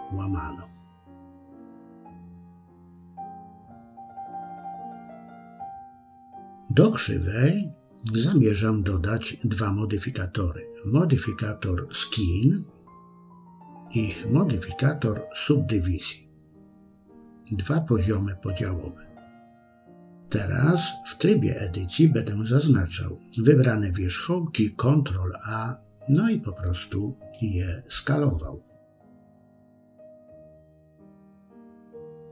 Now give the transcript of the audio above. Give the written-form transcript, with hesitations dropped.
tua mano. Do krzywej zamierzam dodać dwa modyfikatory. Modyfikator skin i modyfikator subdywizji. Dwa poziomy podziałowe. Teraz w trybie edycji będę zaznaczał wybrane wierzchołki Ctrl+A, no i po prostu je skalował.